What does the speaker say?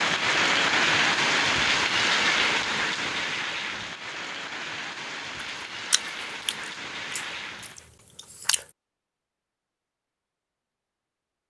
(no speech)